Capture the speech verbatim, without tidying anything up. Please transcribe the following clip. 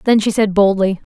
Then she said boldly,